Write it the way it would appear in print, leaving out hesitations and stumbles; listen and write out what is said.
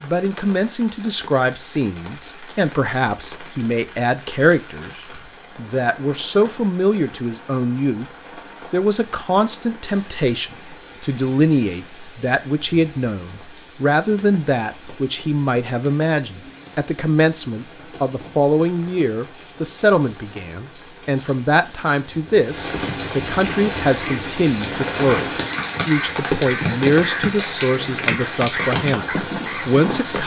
But in commencing to describe scenes, and perhaps he may add characters, that were so familiar to his own youth, there was a constant temptation to delineate that which he had known, rather than that which he might have imagined. At the commencement of the following year the settlement began, and from that time to this the country has continued to flourish, reached the point nearest to the sources of the Susquehanna, whence it